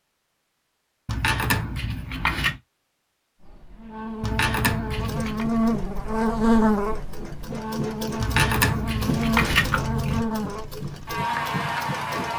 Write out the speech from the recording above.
(no speech)